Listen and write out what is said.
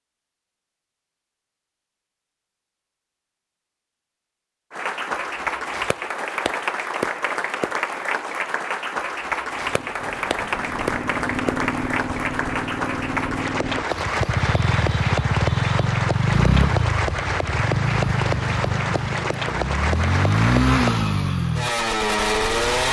(no speech)